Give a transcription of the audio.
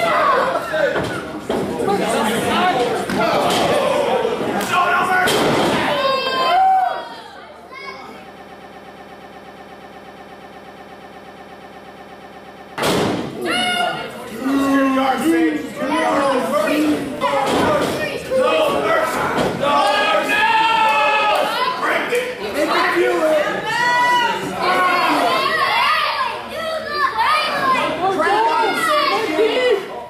(no speech)